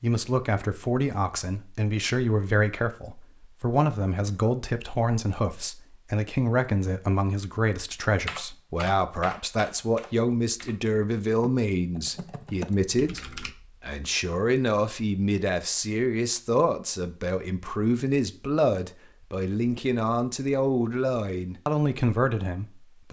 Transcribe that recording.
You must look after 40 oxen, and be sure you are very careful, for one of them has gold-tipped horns and hoofs, and the king reckons it among his greatest treasures." "Well, perhaps that's what young Mr. d'Urberville means," he admitted. "And sure enough, he mid have serious thoughts about improving his blood by linking on to the old line." "Not only converted him, but